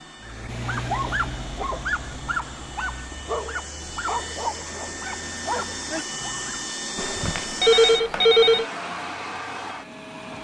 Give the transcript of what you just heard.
(no speech)